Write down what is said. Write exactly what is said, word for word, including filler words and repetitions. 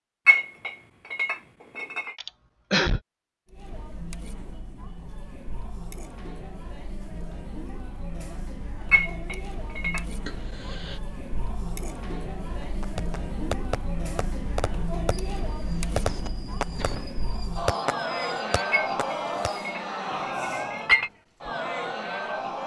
(no speech)